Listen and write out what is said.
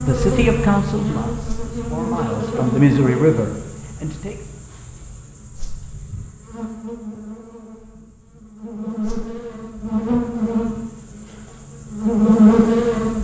The city of Council Bluffs is 4 miles from the Missouri River and takes